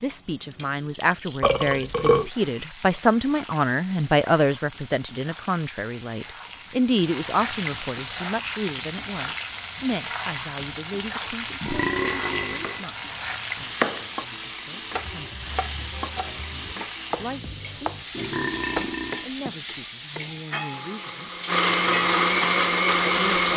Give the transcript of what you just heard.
This speech of mine was afterwards variously repeated, by some to my honour, and by others represented in a contrary light. Indeed, it was often reported to be much ruder than it was. Nay, I value the lady's acquaintance not. Life is sweet, and never seeking only a new reason.